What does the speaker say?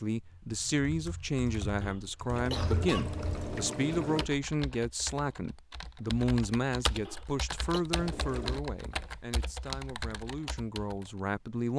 the series of changes I have described begin. The speed of rotation gets slackened. The moon's mass gets pushed further and further away, and its time of revolution grows rapidly